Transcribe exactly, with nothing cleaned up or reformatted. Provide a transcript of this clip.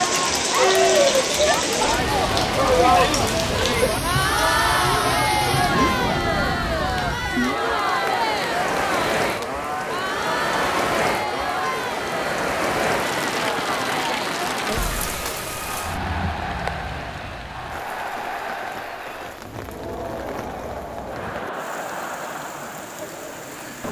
(no speech)